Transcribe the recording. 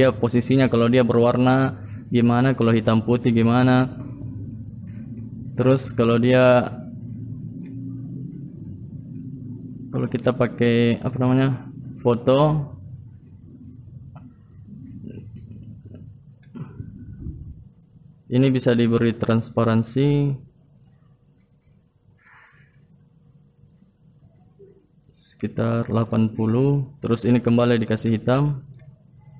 dia posisinya, kalau dia berwarna gimana, kalau hitam putih gimana, terus kalau kita pakai apa namanya, foto, ini bisa diberi transparansi sekitar 80, terus ini kembali dikasih hitam.